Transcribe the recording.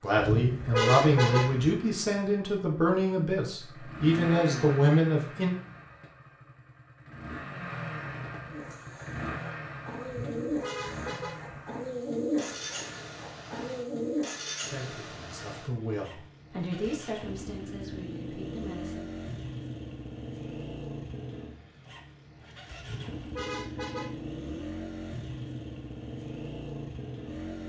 Gladly and lovingly would you be sent into the burning abyss, even as the women of will. Under these circumstances, will you repeat the medicine?